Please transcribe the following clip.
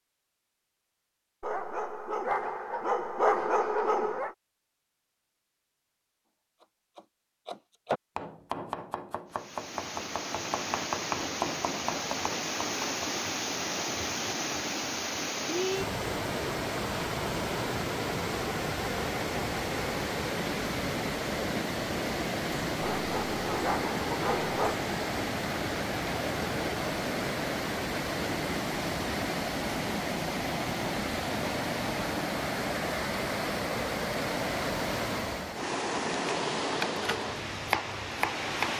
(no speech)